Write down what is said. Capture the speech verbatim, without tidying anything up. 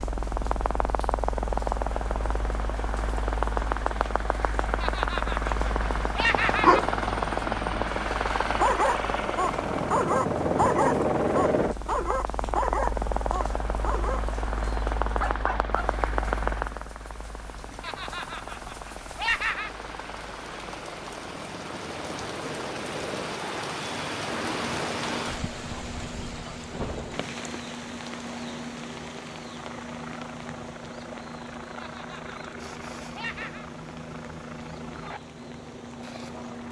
(no speech)